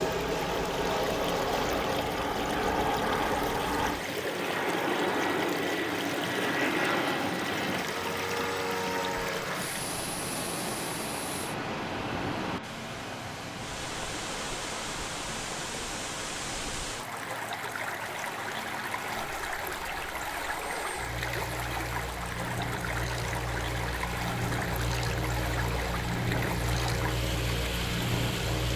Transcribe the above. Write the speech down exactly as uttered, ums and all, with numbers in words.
(no speech)